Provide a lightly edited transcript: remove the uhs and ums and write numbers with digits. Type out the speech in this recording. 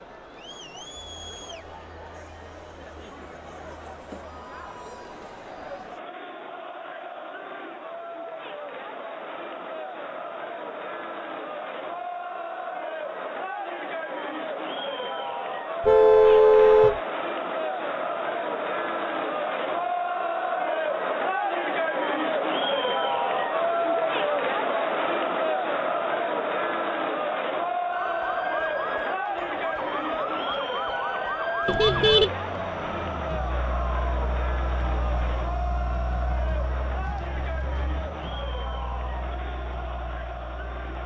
(no speech)